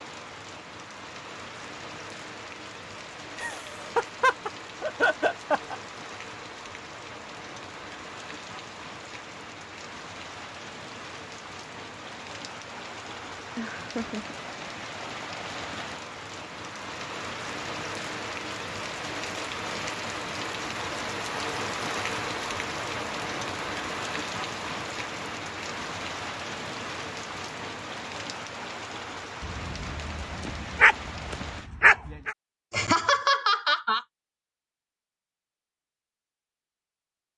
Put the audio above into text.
(no speech)